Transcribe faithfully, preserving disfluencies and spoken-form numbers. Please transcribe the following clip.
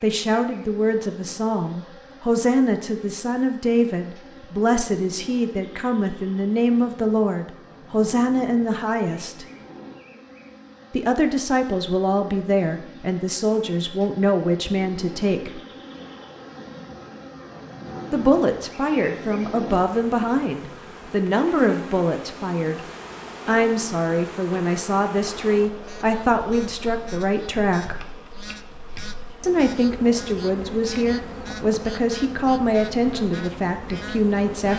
They shouted the words of a psalm: Hosanna to the Son of David! Blessed is he that cometh in the name of the Lord! Hosanna in the highest! The other disciples will all be there, and the soldiers won't know which man to take. The bullets fired from above and behind. The number of bullets fired! I'm sorry, for when I saw this tree I thought we'd struck the right track. The reason I think Mister Woods was here was because he called my attention to the fact a few nights after